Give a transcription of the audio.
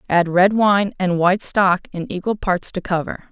Add red wine and white stock in equal parts to cover.